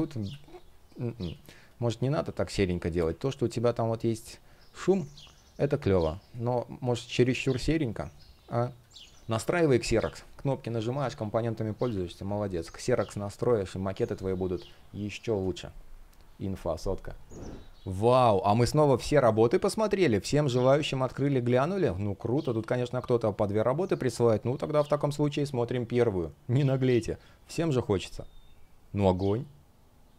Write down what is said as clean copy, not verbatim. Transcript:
Может, не надо так серенько делать. То, что у тебя там вот есть шум, это клево. Но, может, чересчур серенько. Настраивай Xerox. Кнопки нажимаешь, компонентами пользуешься, молодец. Xerox настроишь, и макеты твои будут еще лучше. Инфа, сотка. Вау, а мы снова все работы посмотрели. Всем желающим открыли, глянули. Ну, круто. Тут, конечно, кто-то по 2 работы присылает. Ну, тогда в таком случае смотрим первую. Не наглейте. Всем же хочется. Ну, огонь.